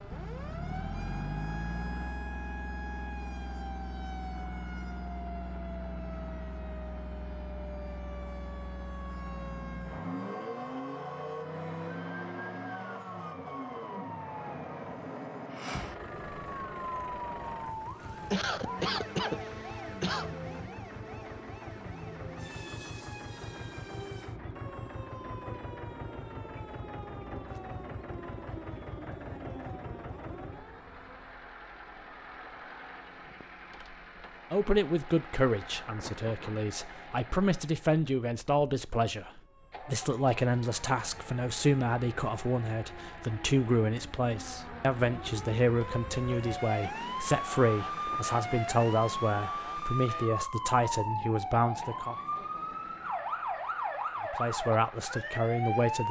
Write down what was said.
Open it with good courage, answered Hercules. I promise to defend you against all displeasure. This looked like an endless task, for no sooner had he cut off one head than two grew in its place. In adventures the hero continued his way, set free, as has been told elsewhere. Prometheus, the Titan, who was bound to the place where Atlas stood carrying the weight of